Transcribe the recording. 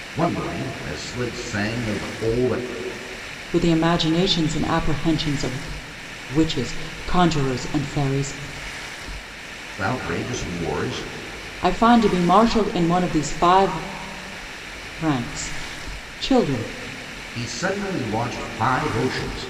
wondering as Slit sang of old, with the imaginations and apprehensions of witches, conjurers, and fairies. Of outrageous wars. I find to be marshaled in one of these 5 ranks. Children. He suddenly launched 5 oceans.